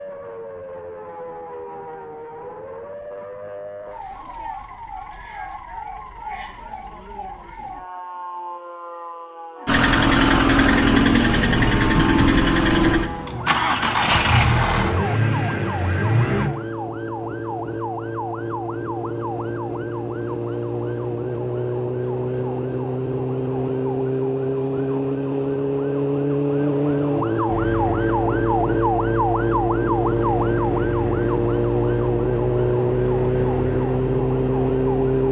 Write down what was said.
(no speech)